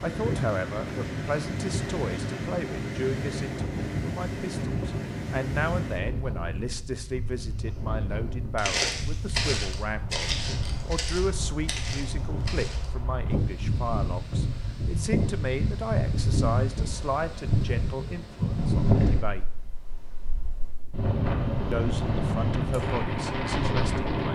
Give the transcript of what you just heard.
I thought, however, the pleasantest toys to play with during this interval were my pistols, and now and then, when I listlessly visited my loading barrel with the swivel ramrods, or drew a sweet musical click from my English firelocks, it seemed to me that I exercised a slight and gentle influence on the debate. Goes in the front of her body since his resting place.